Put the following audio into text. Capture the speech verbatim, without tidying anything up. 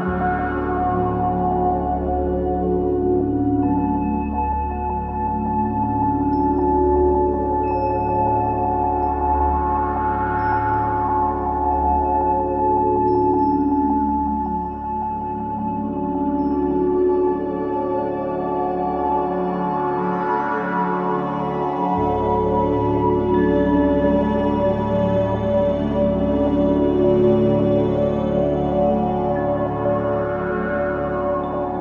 (no speech)